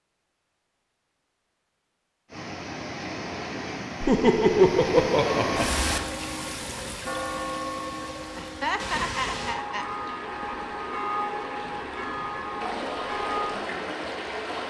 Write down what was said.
(no speech)